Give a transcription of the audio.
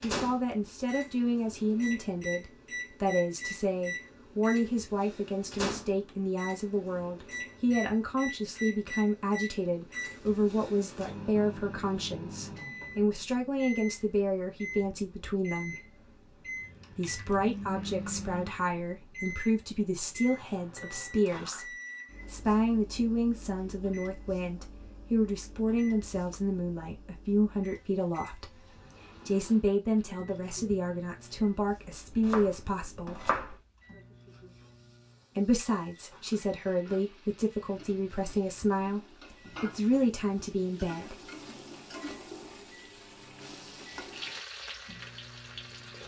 he saw that instead of doing as he had intended, that is to say, warning his wife against a mistake in the eyes of the world, he had unconsciously become agitated over what was the affair of her conscience, and was struggling against the barrier he fancied between them. These bright objects sprouted higher, and proved to be the steel heads of spears, spying the two-winged sons of the north wind, who were disporting themselves in the moonlight a few 100 feet aloft. Jason bade them tell the rest of the Argonauts to embark as speedily as possible. "And besides," she said hurriedly, with difficulty repressing a smile, "it's really time to be in bed."